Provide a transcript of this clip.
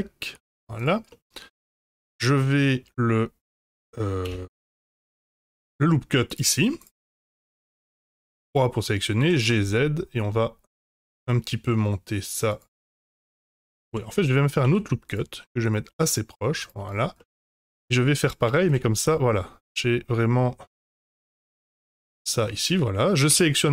Voilà. Je vais le loop cut ici. 3 pour sélectionner, GZ, et on va un petit peu monter ça. Ouais, en fait, je vais même faire un autre loop cut, que je vais mettre assez proche, voilà. Je vais faire pareil, mais comme ça, voilà. J'ai vraiment ça ici, voilà. Je sélectionne